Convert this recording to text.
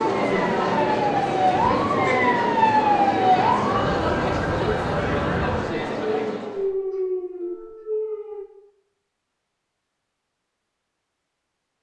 (no speech)